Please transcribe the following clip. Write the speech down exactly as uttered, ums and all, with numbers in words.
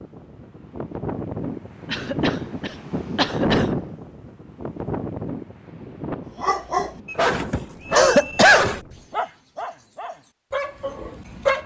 (no speech)